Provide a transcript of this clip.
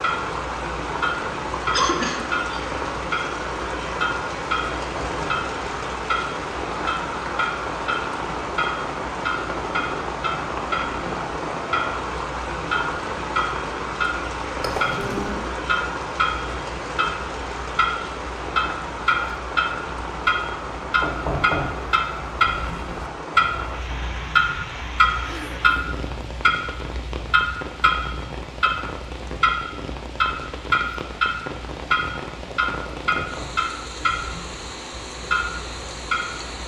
(no speech)